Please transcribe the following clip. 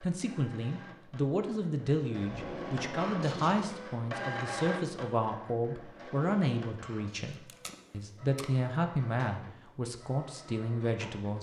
Consequently, the waters of the deluge, which covered the highest points of the surface of our orb, were unable to reach it. That the unhappy man was caught stealing vegetables.